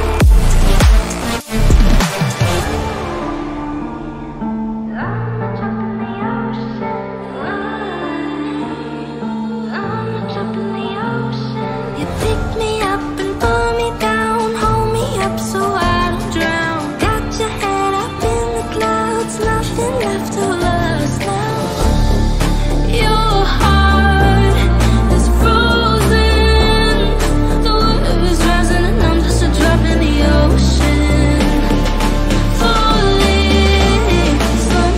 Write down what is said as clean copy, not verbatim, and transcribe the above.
(no speech)